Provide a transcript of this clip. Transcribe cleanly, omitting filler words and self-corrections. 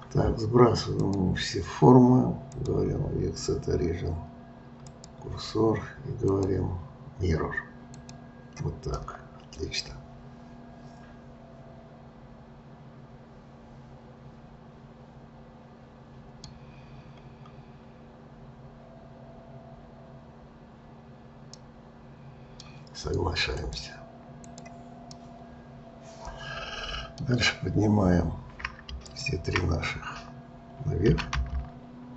Так, сбрасываем все формы, говорим Exit Origin, курсор и говорим Mirror. Вот так, отлично. Соглашаемся. Дальше поднимаем все три наших наверх.